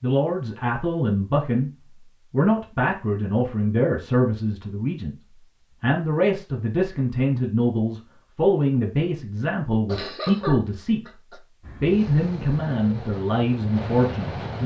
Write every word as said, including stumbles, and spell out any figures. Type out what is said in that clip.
The lords Athol and Buchan were not backward in offering their services to the regent, and the rest of the discontented nobles, following the base example with equal deceit, bade him command their lives and fortunes.